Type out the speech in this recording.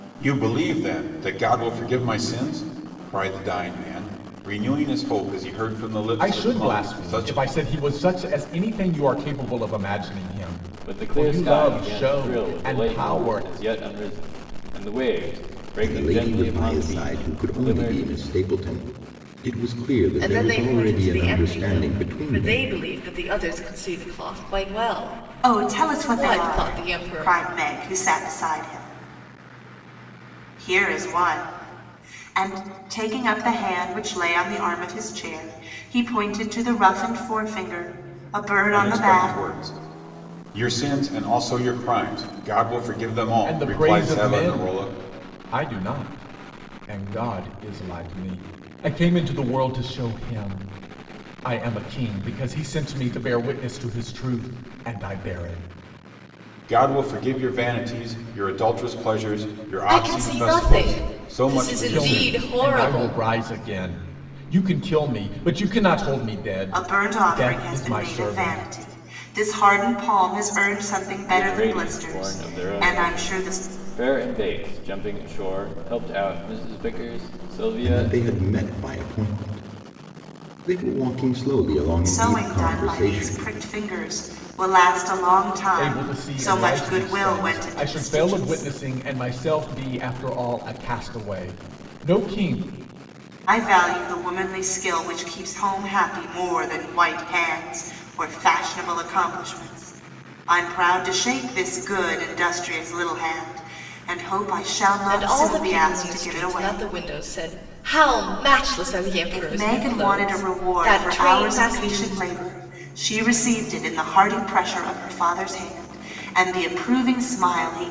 You believe, then, that God will forgive my sins? Cried the dying man, renewing his hope as he heard from the lips of his mother. I should blaspheme if I said he was such as anything you are capable of imagining him. But the clear sky began to thrill with the late moon as yet unrisen, and the waves, breaking gently upon the side, who could only be Miss Stapleton. It was clear that there was already an understanding between them. They believed that the others could see the cloth quite well. Oh, tell us what they are, thought the Emperor, cried Meg, who sat beside him. Here is one. And, taking up the hand which lay on the arm of his chair, he pointed to the roughened forefinger, a bird on the back. Words. Your sins and also your crimes, God will forgive them all, replied Savonarola. I do not, and God is like me. I came into the world to show him. I am a king because he sent me to bear witness to his truth, and I bear it. God will forgive your vanities, your adulterous pleasures, your obscene festivals. So much this is indeed horrible. And I will rise again. You can kill me, but you cannot hold me dead. A burnt offering has been made of vanity. This hardened palm has earned something better than blisters, and I'm sure this... Fair and Bates, jumping ashore, helped out Mrs. Vickers, Sylvia... And they had met by appointment. They were walking slowly along a deep conversation. Sewing done by these pricked fingers will last a long time. So much goodwill went into I should fail of witnessing and myself be, after all, a castaway. No king. I value the womanly skill which keeps home happy more than white hands or fashionable accomplishments. I'm proud to shake this good, industrious little hand, and hope I shall not soon be asked to give it away. And all the windows said, how matchless are the Emperor's clothes. If Megan wanted a reward for hours of patient labor, she received it in the hearty pressure of her father's hand, and the approving smile he